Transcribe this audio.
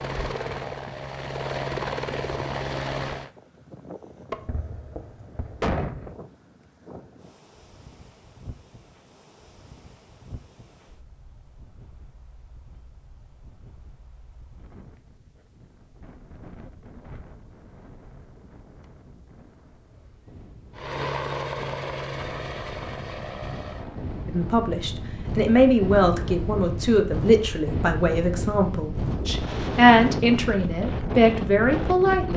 Been published, and it may be well to give one or two of them literally by way of example. And entering it, begged very politely